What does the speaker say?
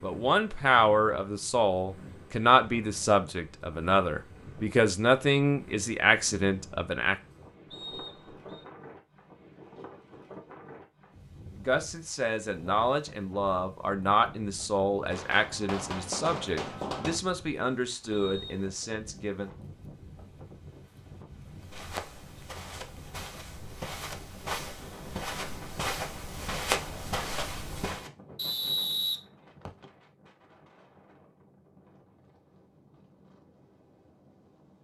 But one power of the soul cannot be the subject of another, because nothing is the accident of an act. Augustine says that knowledge and love are not in the soul as accidents in its subject. This must be understood in the sense given.